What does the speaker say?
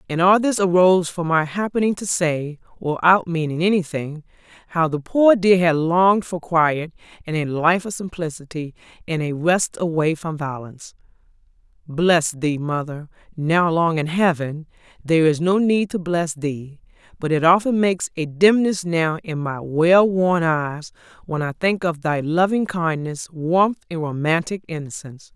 And all this arose from our happening to say, without meaning anything, how the poor dear had longed for quiet and a life of simplicity and a rest away from violence. Bless thee, mother, now long in heaven. There is no need to bless thee, but it often makes a dimness now in my well-worn eyes when I think of thy loving kindness, warmth, and romantic innocence.